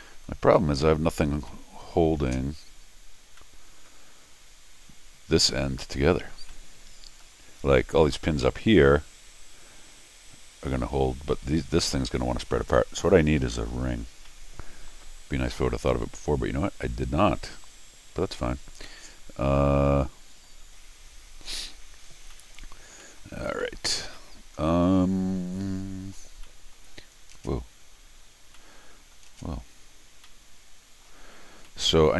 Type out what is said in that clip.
My problem is I have nothing holding this end together. Like all these pins up here are going to hold, but this thing's going to want to spread apart. So what I need is a ring. Be nice if I would have thought of it before, but you know what? I did not. But that's fine. Alright. Whoa. Well. So